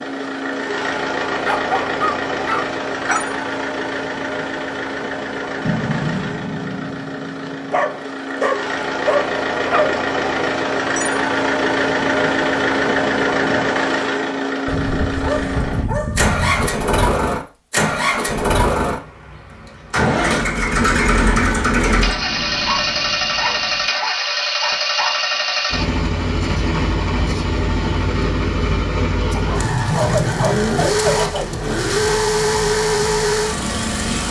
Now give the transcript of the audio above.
(no speech)